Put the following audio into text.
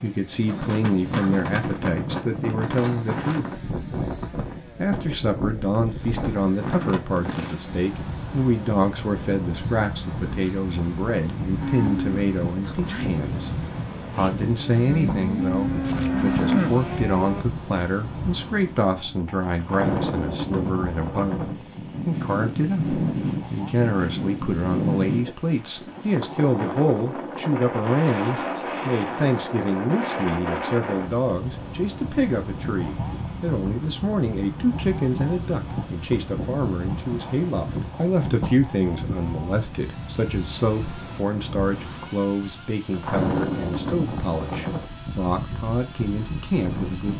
You could see plainly from their appetites that they were telling the truth. After supper, Don feasted on the tougher parts of the steak, and we dogs were fed the scraps of potatoes and bread in tin tomato and peach cans. Pod didn't say anything, though, but just worked it onto the platter and scraped off some dry grass and a sliver and a bone, and carved it up, and generously put it on the ladies' plates. He has killed a bull, chewed up a ram, made Thanksgiving mincemeat of several dogs, chased a pig up a tree, and only this morning ate 2 chickens and a duck, and chased a farmer into his hayloft. I left a few things unmolested, such as soap, cornstarch, cloves, baking powder, and stove polish. Rock Pod came into camp with a good